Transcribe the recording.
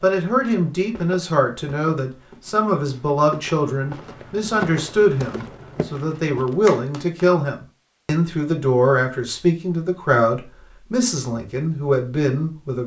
But it hurt him deep in his heart to know that some of his beloved children misunderstood him, so that they were willing to kill him. In through the door, after speaking to the crowd, Mrs. Lincoln, who had been with a